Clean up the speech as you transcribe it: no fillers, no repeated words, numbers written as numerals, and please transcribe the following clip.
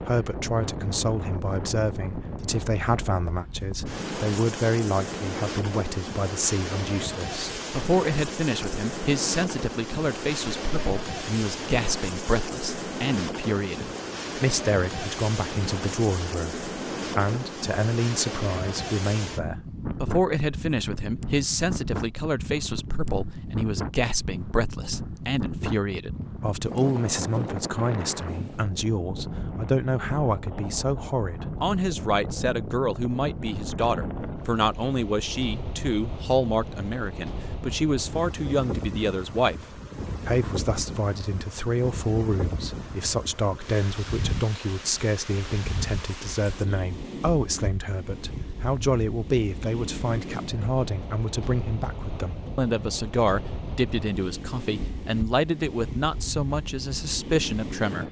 Herbert tried to console him by observing that if they had found the matches, they would very likely have been wetted by the sea and useless. Before it had finished with him, his sensitively coloured face was purple, and he was gasping, breathless, and infuriated. Miss Derrick had gone back into the drawing room, and, to Emmeline's surprise, remained there. Before it had finished with him, his sensitively coloured face was purple, and he was gasping, breathless, and infuriated. After all Mrs. Mumford's kindness to me, and yours, I don't know how I could be so horrid. On his right sat a girl who might be his daughter, for not only was she, too, hallmarked American, but she was far too young to be the other's wife. The cave was thus divided into 3 or 4 rooms, if such dark dens with which a donkey would scarcely have been contented deserved the name. "Oh," exclaimed Herbert, "how jolly it will be if they were to find Captain Harding and were to bring him back with them." And of a cigar, dipped it into his coffee, and lighted it with not so much as a suspicion of tremor.